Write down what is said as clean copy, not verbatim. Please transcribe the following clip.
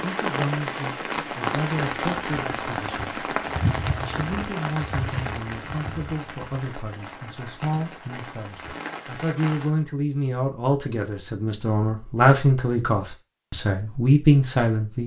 This is wonderful that they are kept good disposition. It should really be more something that is comfortable for other parties, and so small and established. I thought you were going to leave me out altogether, said Mr. Omer, laughing till he coughed. Sorry, weeping silently.